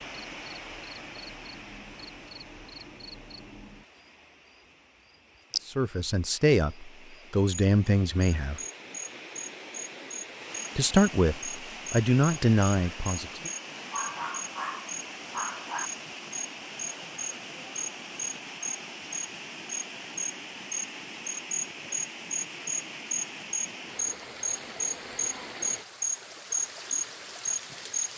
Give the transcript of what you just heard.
Surface and stay up, those damn things may have. To start with, I do not deny positivity.